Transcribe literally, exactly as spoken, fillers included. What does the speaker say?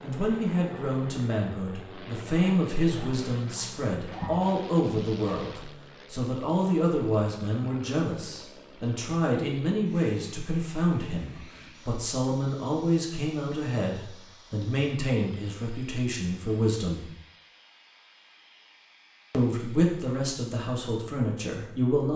And when he had grown to manhood, the fame of his wisdom spread all over the world, so that all the other wise men were jealous, and tried in many ways to confound him. But Solomon always came out ahead, and maintained his reputation for wisdom. Moved with the rest of the household furniture, you will not